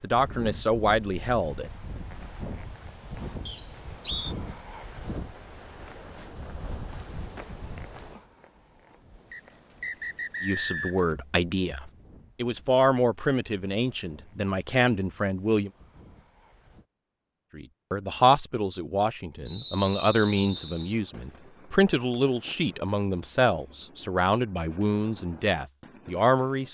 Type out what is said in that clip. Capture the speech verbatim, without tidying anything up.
The doctrine is so widely held. Use of the word idea. It was far more primitive and ancient than my Camden friend William Street. The hospitals at Washington, among other means of amusement, printed a little sheet among themselves, surrounded by wounds and death. The armory